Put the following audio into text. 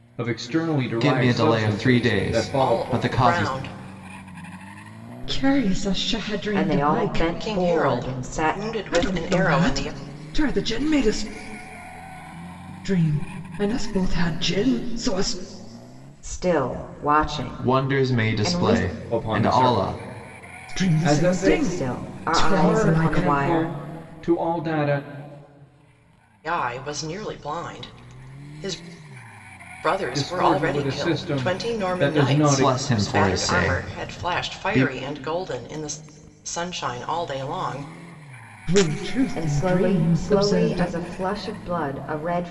of externally derived give me a delay of 3 days, but the cause is... Curious as Shahadrin and they all bent King Harold and sat wounded with an arrow in the... the Jinn made us... dream, and us both had Jinn, so us... Still watching. Wonders may display, and Allah. As the same still, our eyes upon the wire. To all data. The eye was nearly blind. His brothers were already killed. 20 Norman knights, whose battered armor had flashed fiery and golden in the sunshine all day long. And slowly, as a flush of blood, a red